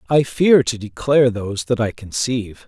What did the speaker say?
I fear to declare those that I conceive.